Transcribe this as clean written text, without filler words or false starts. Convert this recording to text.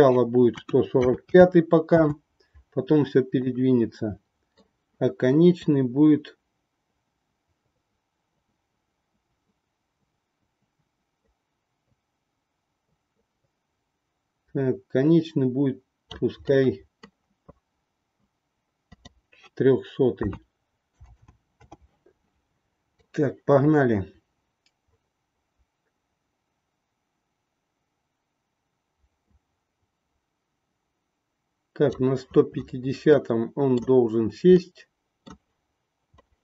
Сначала будет 145 пока, потом все передвинется. А конечный будет 300-й. Так, погнали. Так, на 150-м он должен сесть.